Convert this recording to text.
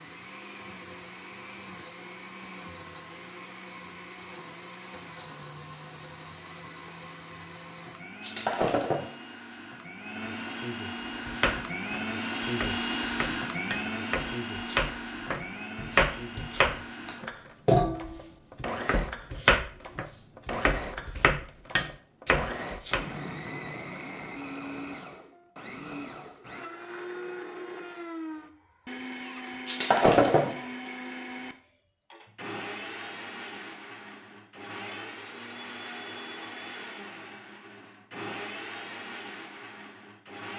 (no speech)